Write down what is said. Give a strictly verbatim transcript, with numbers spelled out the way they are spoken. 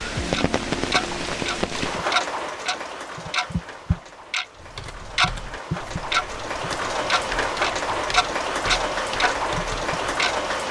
(no speech)